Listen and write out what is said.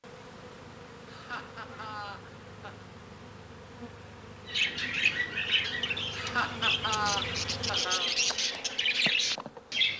(no speech)